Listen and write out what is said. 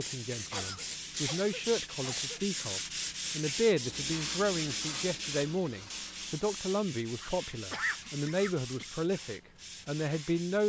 looking gentleman, with no shirt collar to speak of, and a beard that had been growing since yesterday morning, for Dr. Lumbey was popular, and the neighbourhood was prolific, and there had been no